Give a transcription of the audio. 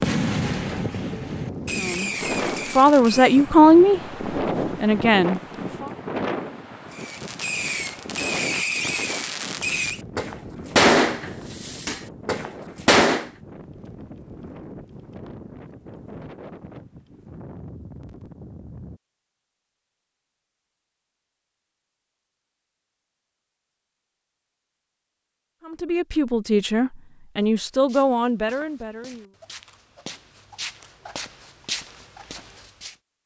Father, was that you calling me? And again. Come to be a pupil teacher, and you still go on better and better.